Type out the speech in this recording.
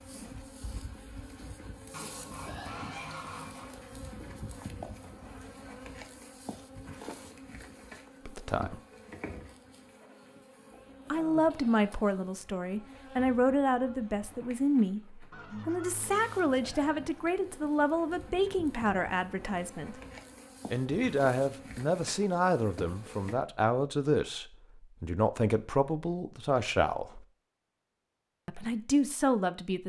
Time. I loved my poor little story, and I wrote it out of the best that was in me. And it is sacrilege to have it degraded to the level of a baking powder advertisement. Indeed, I have never seen either of them from that hour to this, and do not think it probable that I shall. But I do so love to be at the